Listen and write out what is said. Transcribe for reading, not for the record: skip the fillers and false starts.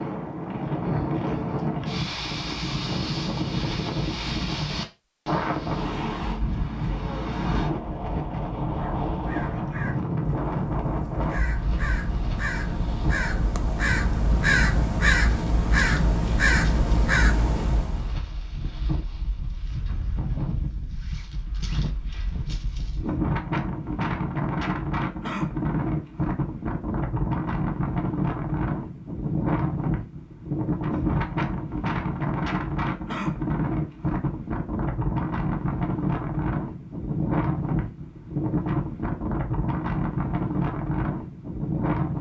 (no speech)